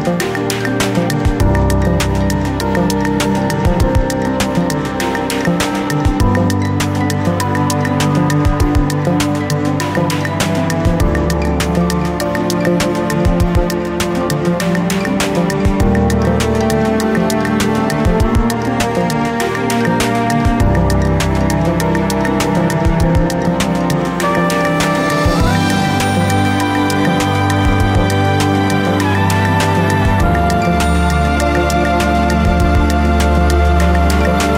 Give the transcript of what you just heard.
(no speech)